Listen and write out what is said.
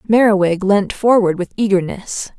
Merriwig leant forward with eagerness.